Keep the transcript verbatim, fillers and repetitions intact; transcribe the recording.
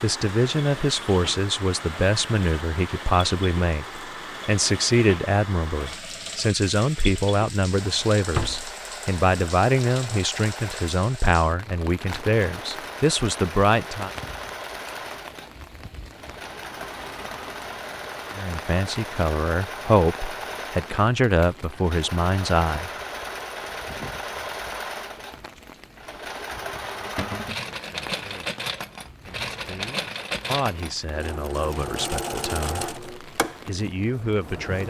This division of his forces was the best maneuver he could possibly make, and succeeded admirably, since his own people outnumbered the slavers, and by dividing them he strengthened his own power and weakened theirs. This was the bright time. And fancy colorer, Hope, had conjured up before his mind's eye. "Odd," he said in a low but respectful tone. "Is it you who have betrayed